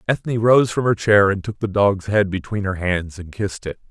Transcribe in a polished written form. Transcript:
Ethne rose from her chair and took the dog's head between her hands and kissed it.